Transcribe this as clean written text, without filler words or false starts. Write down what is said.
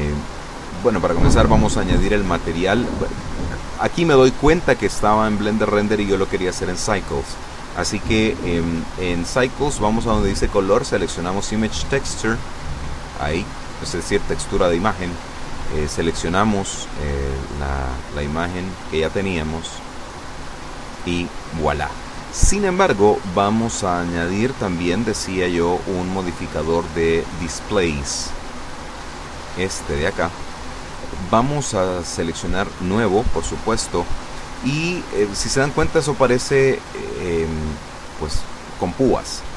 Bueno, para comenzar vamos a añadir el material. Aquí me doy cuenta que estaba en Blender Render y yo lo quería hacer en Cycles. Así que en Cycles vamos a donde dice color, seleccionamos Image Texture, ahí, es decir, textura de imagen. Seleccionamos la imagen que ya teníamos y voilà. Sin embargo, vamos a añadir también, decía yo, un modificador de displays, este de acá. Vamos a seleccionar nuevo, por supuesto, y si se dan cuenta eso parece pues con púas.